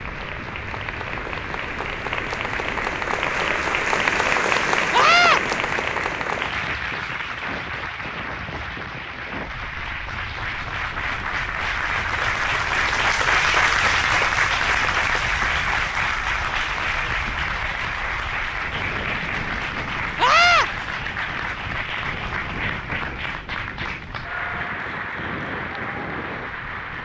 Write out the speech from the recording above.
(no speech)